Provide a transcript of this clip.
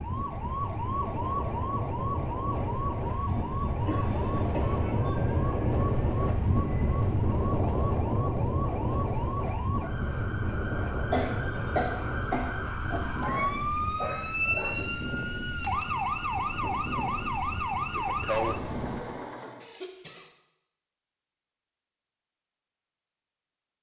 (no speech)